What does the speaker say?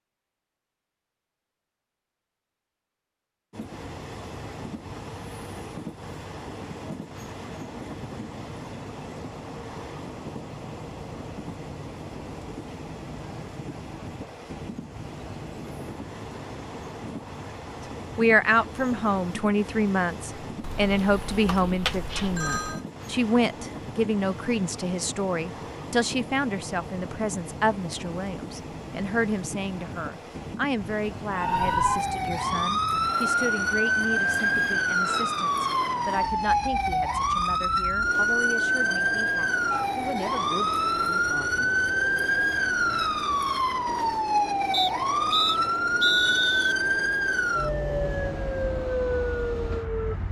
We are out from home 23 months and in hope to be home in 15 months. She went, giving no credence to his story, till she found herself in the presence of Mr. Williams and heard him saying to her, "I am very glad I have assisted your son. He stood in great need of sympathy and assistance, but I could not think he had such a mother here, although he assured me he had. We were never good to him."